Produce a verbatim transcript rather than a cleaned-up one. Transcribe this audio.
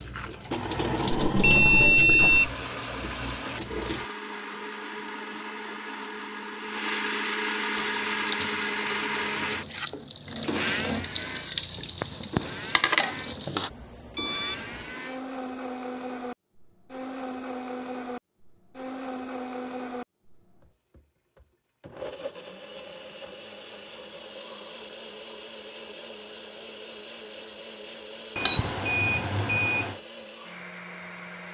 (no speech)